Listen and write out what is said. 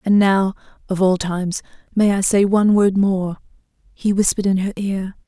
And now, of all times, may I say one word more?" He whispered in her ear,